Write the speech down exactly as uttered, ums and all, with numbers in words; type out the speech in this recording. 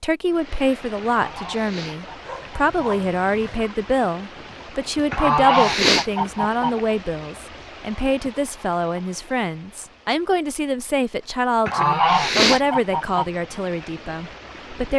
Turkey would pay for the lot to Germany. Probably had already paid the bill, but she would pay double for the things not on the way bills, and pay to this fellow and his friends. I am going to see them safe at Chadalji, or whatever they call the artillery depot. But there